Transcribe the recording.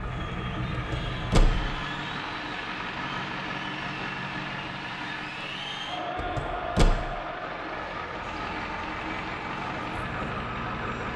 (no speech)